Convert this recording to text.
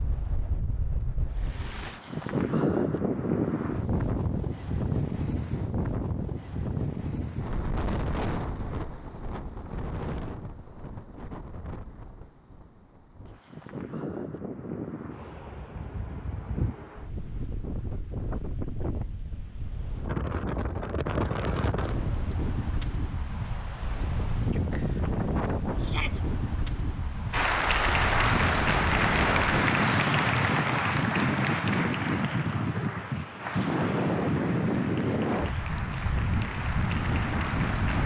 (no speech)